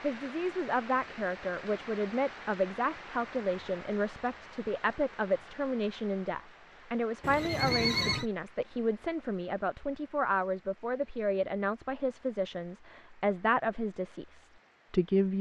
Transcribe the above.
His disease was of that character which would admit of exact calculation in respect to the epoch of its termination in death, and it was finally arranged between us that he would send for me about 24 hours before the period announced by his physicians as that of his decease, to give